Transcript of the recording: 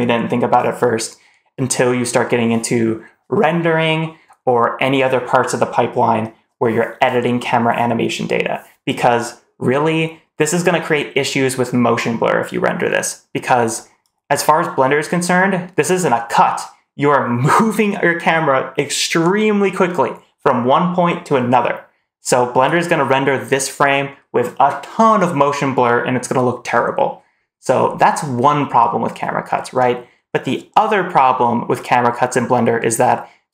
You didn't think about it first until you start getting into rendering or any other parts of the pipeline where you're editing camera animation data. Because really, this is going to create issues with motion blur if you render this. Because as far as Blender is concerned, this isn't a cut. You are moving your camera extremely quickly from one point to another. So Blender is going to render this frame with a ton of motion blur and it's going to look terrible. So that's one problem with camera cuts, right? But the other problem with camera cuts in Blender is that